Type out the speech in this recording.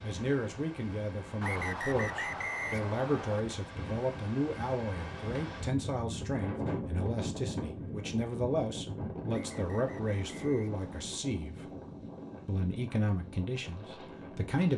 As near as we can gather from their reports, their laboratories have developed a new alloy of great tensile strength and elasticity, which nevertheless lets the rep rays through like a sieve. In economic conditions, the kind of